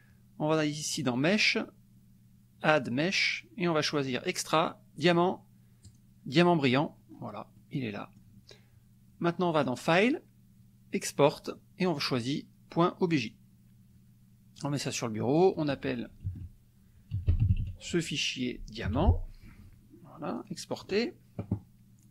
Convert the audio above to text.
On va ici dans Mesh, Add Mesh, et on va choisir Extra, Diamant, Diamant brillant. Voilà, il est là. Maintenant on va dans File, Export, et on choisit .obj. On met ça sur le bureau, on appelle ce fichier diamant, voilà, exporter.